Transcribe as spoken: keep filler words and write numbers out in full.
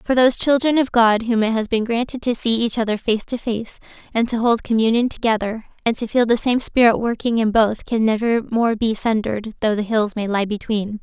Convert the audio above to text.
For those children of God whom it has been granted to see each other face to face, and to hold communion together, and to feel the same Spirit working in both, can never more be sundered, though the hills may lie between.